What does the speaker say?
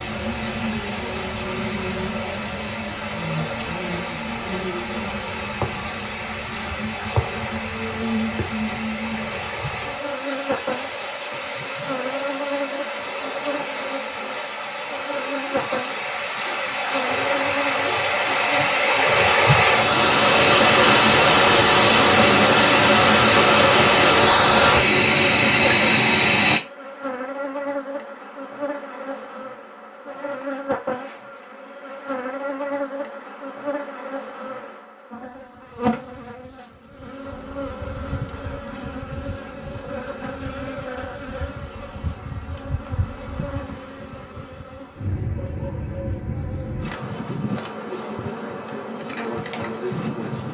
(no speech)